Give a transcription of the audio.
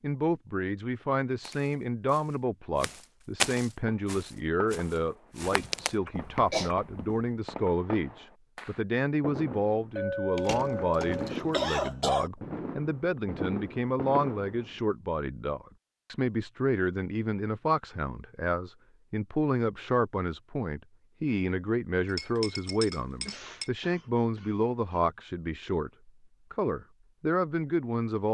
In both breeds, we find the same indomitable pluck, the same pendulous ear, and a light, silky topknot adorning the skull of each. But the Dandy was evolved into a long-bodied, short-legged dog, and the Bedlington became a long-legged, short-bodied dog. This may be straighter than even in a foxhound, as, in pulling up sharp on his point, he, in a great measure, throws his weight on them. The shank bones below the hock should be short. Color. There have been good ones of all